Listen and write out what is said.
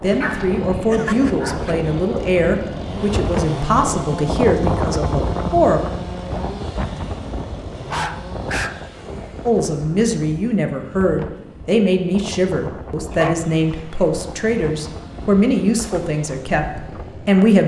Then 3 or 4 bugles played a little air, which it was impossible to hear because of the horrible howls of misery you never heard. They made me shiver. That is named post traders, where many useful things are kept, and we have